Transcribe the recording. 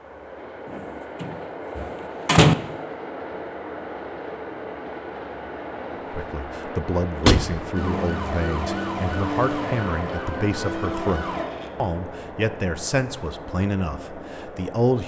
Quickly, the blood racing through her old veins, and her heart hammering at the base of her throat. Yet their sense was plain enough. The old